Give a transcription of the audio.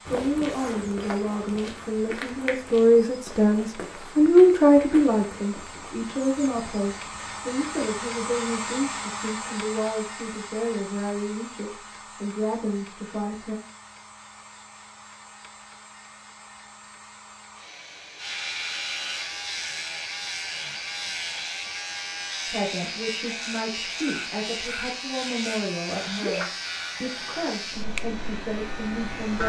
When you are living your wild life and listen to the stories it stands, and you will try to be like them, each lives in our place. When you feel it has a golden beast to seek from the wild secret areas where you reach it, and dragons to fight it. Present, which is my seat as a perpetual memorial of her, which Christ in the century Philip and